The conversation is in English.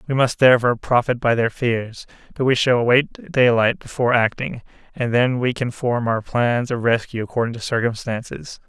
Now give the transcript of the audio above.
We must therefore profit by their fears, but we shall await daylight before acting, and then we can form our plans of rescue according to circumstances.